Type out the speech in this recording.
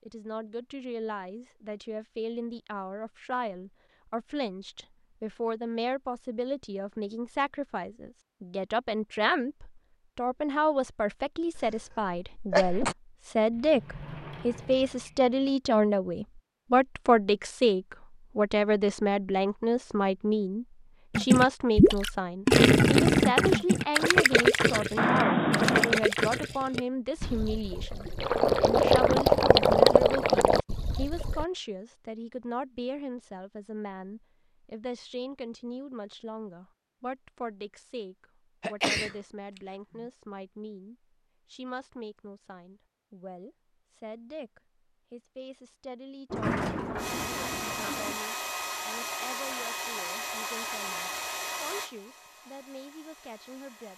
It is not good to realize that you have failed in the hour of trial or flinched before the mere possibility of making sacrifices. Get up and tramp. Torpenhow was perfectly satisfied. Well, said Dick, his face steadily turned away. But for Dick's sake, whatever this mad blankness might mean, she must make no sign. He was savagely angry against Torpenhow, who had brought upon him this humiliation, and troubled his miserable peace. He was conscious that he could not bear himself as a man if the strain continued much longer. But for Dick's sake, whatever this mad blankness might mean, she must make no sign. Well, said Dick, his face steadily turned away. And if ever you are clear, you can tell me. Conscious that Maisie was catching her breath,